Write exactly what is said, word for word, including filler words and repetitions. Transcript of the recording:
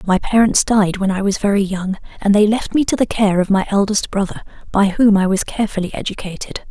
My parents died when I was very young, and they left me to the care of my eldest brother, by whom I was carefully educated.